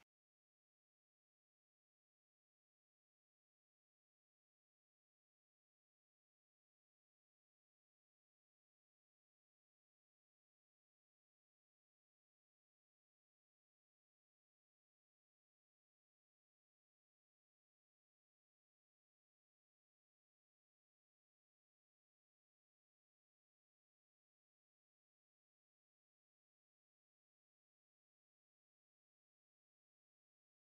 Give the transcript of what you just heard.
(no speech)